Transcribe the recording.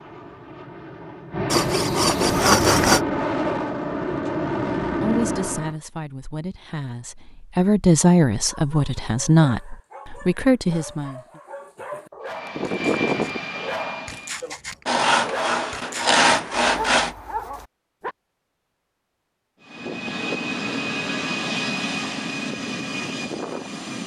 Always dissatisfied with what it has, ever desirous of what it has not, recurred to his mind.